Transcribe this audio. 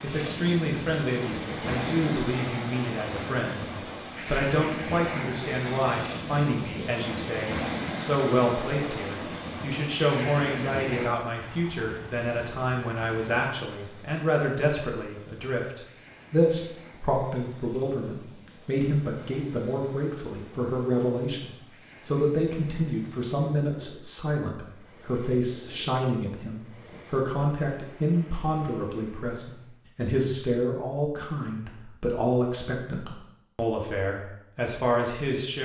It's extremely friendly of you. I do believe you mean it as a friend. But I don't quite understand why, finding me, as you say, so well placed here, you should show more anxiety about my future than at a time when I was actually, and rather desperately, adrift. This, prompting bewilderment, made him but gape the more gratefully for her revelation, so that they continued for some minutes silent, her face shining at him, her contact imponderably pressing, and his stare all kind but all expectant. Whole affair, as far as his share